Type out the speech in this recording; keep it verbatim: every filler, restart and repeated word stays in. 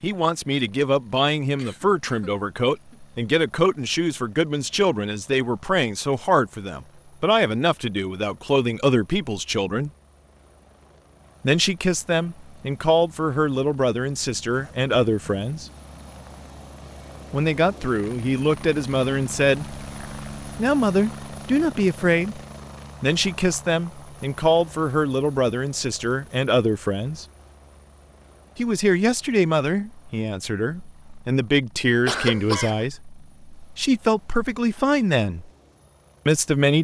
He wants me to give up buying him the fur-trimmed overcoat and get a coat and shoes for Goodman's children as they were praying so hard for them. But I have enough to do without clothing other people's children." Then she kissed them and called for her little brother and sister and other friends. When they got through, he looked at his mother and said, "Now, Mother, do not be afraid." Then she kissed them and called for her little brother and sister and other friends. "He was here yesterday, Mother," he answered her, and the big tears came to his eyes. "She felt perfectly fine then." Midst of many